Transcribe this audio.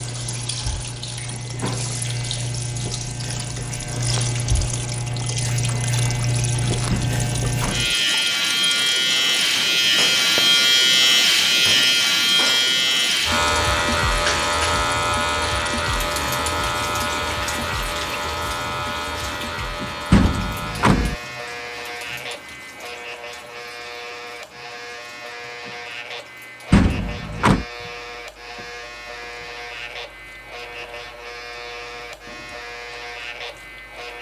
(no speech)